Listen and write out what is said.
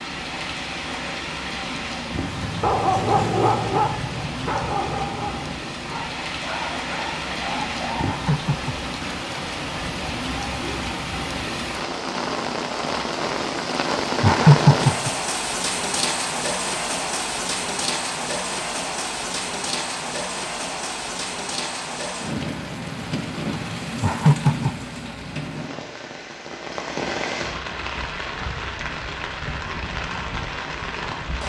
(no speech)